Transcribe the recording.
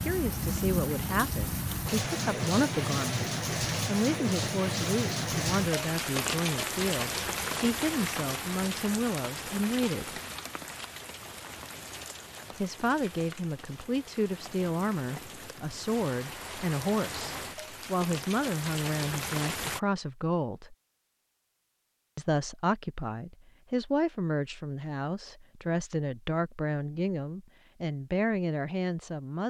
Curious to see what would happen, he took up one of the garments, and leaving his horse loose to wander about the adjoining field, he hid himself among some willows and waited. His father gave him a complete suit of steel armor, a sword, and a horse, while his mother hung round his neck a cross of gold. Thus occupied, his wife emerged from the house, dressed in a dark brown gingham, and bearing in her hand some muslin